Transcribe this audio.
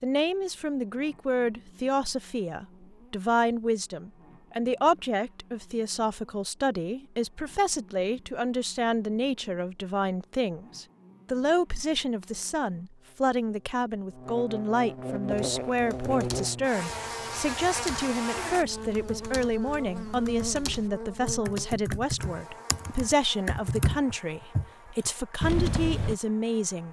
The name is from the Greek word theosophia, divine wisdom, and the object of theosophical study is professedly to understand the nature of divine things. The low position of the sun, flooding the cabin with golden light from those square ports astern, suggested to him at first that it was early morning, on the assumption that the vessel was headed westward. Possession of the country. Its fecundity is amazing.